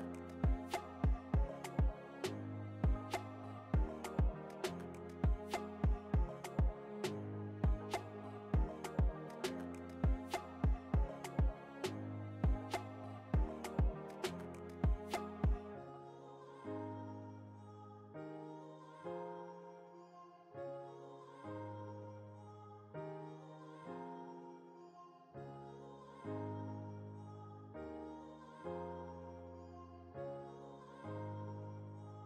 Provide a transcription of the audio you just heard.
(no speech)